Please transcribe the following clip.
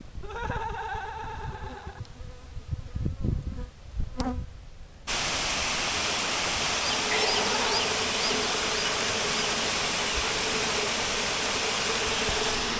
(no speech)